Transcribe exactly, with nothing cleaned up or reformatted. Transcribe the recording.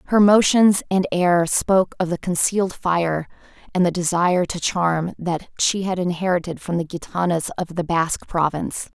Her motions and air spoke of the concealed fire and the desire to charm that she had inherited from the gitanas of the Basque province.